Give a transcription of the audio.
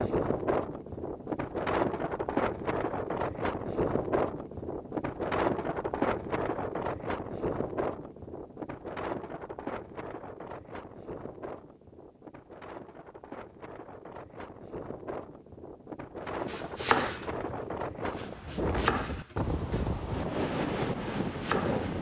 (no speech)